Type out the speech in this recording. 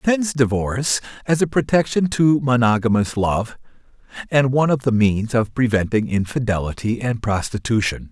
hence divorce as a protection to monogamous love and one of the means of preventing infidelity and prostitution.